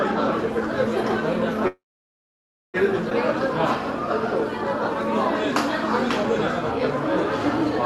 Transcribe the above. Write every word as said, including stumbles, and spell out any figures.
(no speech)